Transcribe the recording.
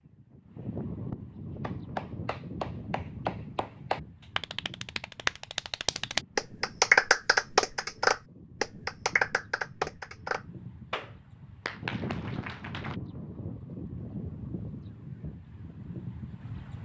(no speech)